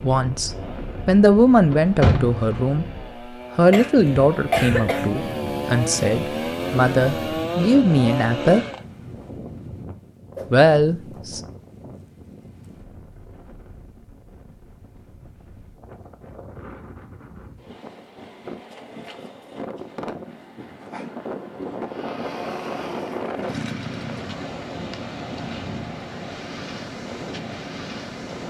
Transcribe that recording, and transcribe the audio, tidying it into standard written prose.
Once, when the woman went up to her room, her little daughter came up too and said, "Mother, give me an apple." Well,